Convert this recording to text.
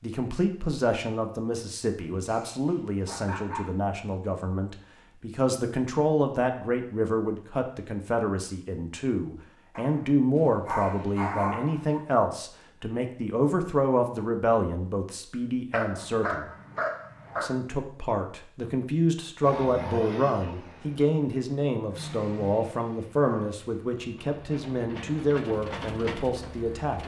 The complete possession of the Mississippi was absolutely essential to the national government because the control of that great river would cut the Confederacy in two, and do more, probably, than anything else to make the overthrow of the rebellion both speedy and certain. Jackson took part. The confused struggle at Bull Run, he gained his name of Stonewall from the firmness with which he kept his men to their work and repulsed the attack.